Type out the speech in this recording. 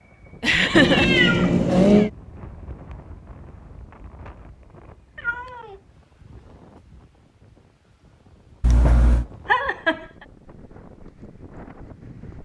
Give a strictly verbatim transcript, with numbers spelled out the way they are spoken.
(no speech)